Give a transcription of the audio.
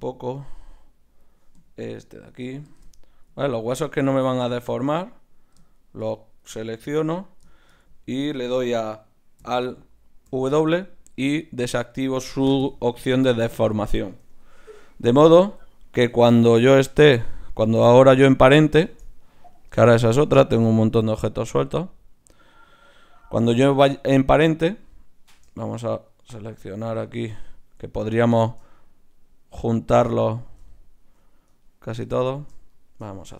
poco este de aquí. Vale, los huesos que no me van a deformar los selecciono y le doy al W y desactivo su opción de deformación. De modo que cuando ahora yo emparente, que ahora esa es otra, tengo un montón de objetos sueltos. Cuando yo emparente, vamos a seleccionar aquí, que podríamos juntarlos casi todos. Vamos a